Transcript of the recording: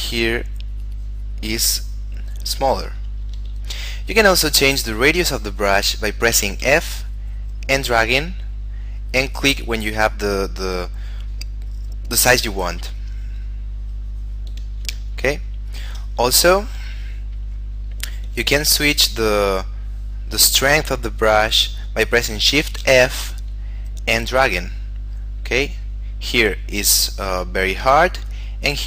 here is smaller. You can also change the radius of the brush by pressing F and dragging, and click when you have the size you want. Okay. Also, you can switch the strength of the brush by pressing Shift F and dragging. Okay. Here is very hard, and